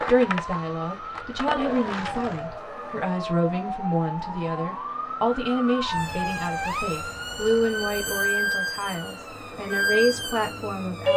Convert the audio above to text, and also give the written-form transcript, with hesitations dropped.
During this dialogue, the child had remained silent, her eyes roving from one to the other, all the animation fading out of her face. Blue and white oriental tiles, and a raised platform of